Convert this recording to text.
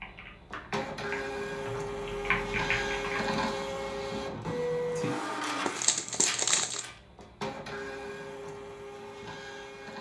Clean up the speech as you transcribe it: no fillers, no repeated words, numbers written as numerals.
(no speech)